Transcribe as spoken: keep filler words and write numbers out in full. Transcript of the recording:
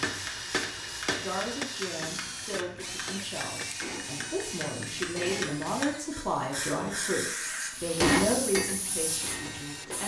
jars of gin filled with different shells. And this morning she made a moderate supply of dried fruit. There was no reason to taste the